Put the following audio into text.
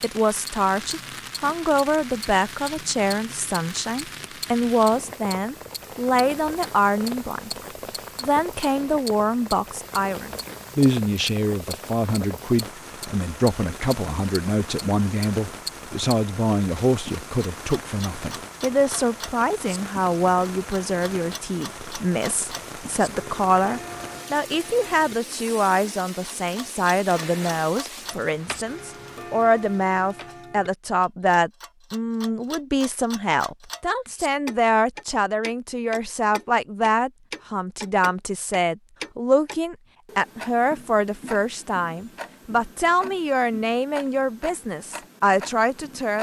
It was starched, hung over the back of a chair in the sunshine, and was then laid on the ironing blanket. Then came the warm box iron. Losing your share of the 500 quid and then dropping a couple of hundred notes at one gamble, besides buying a horse you could have took for nothing. It is surprising how well you preserve your teeth, miss, said the caller. Now if you had the two eyes on the same side of the nose, for instance, or the mouth at the top, that would be some help. Don't stand there chattering to yourself like that, Humpty Dumpty said, looking at her for the first time. But tell me your name and your business. I tried to turn